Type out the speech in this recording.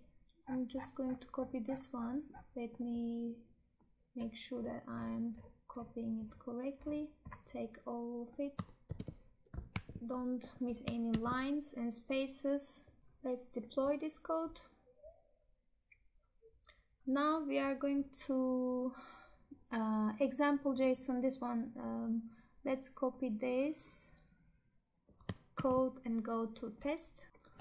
I'm just going to copy this one. Let me make sure that I'm copying it correctly. Take all of it, don't miss any lines and spaces. Let's deploy this code. Now we are going to example JSON, this one. Let's copy this code and go to test.